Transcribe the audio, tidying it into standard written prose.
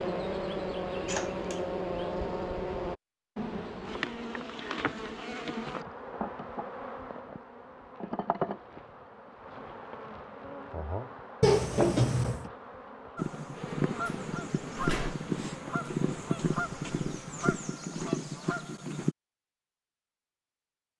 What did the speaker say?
(no speech)